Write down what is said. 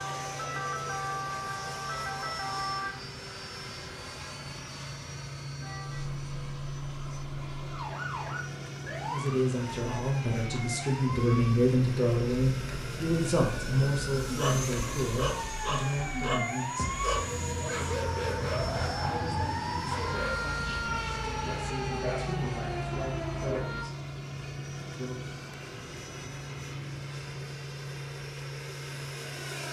As it is, after all, better to distribute the remainder than to throw it away. The result, a morsel of flavor poor, and more than access.